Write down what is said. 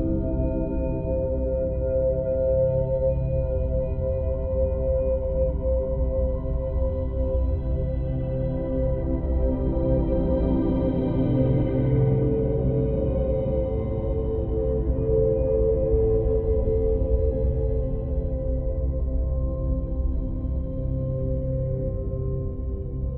(no speech)